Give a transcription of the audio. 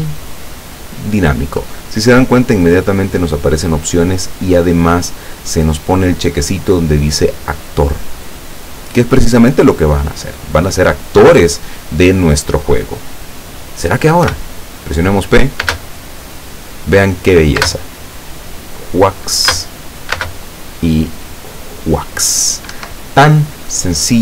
dinámico. Si se dan cuenta, inmediatamente nos aparecen opciones y además se nos pone el chequecito donde dice actor, que es precisamente lo que van a hacer. Van a ser actores de nuestro juego. ¿Será que ahora? Presionemos P. Vean qué belleza. Wax y wax. Tan sencillo.